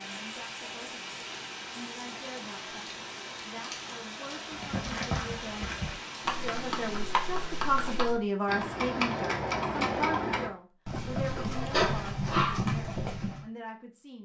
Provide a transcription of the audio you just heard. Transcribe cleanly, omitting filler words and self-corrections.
We feel that there was just the possibility of our escaping to some part of the world where there would be no cause for fear and that I could see